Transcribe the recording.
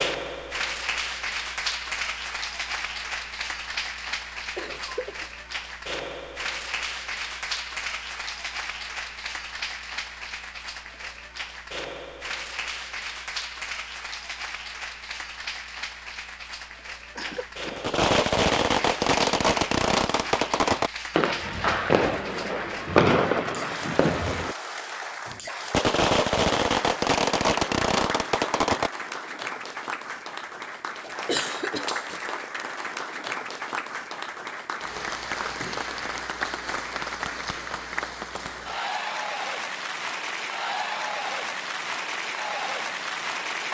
(no speech)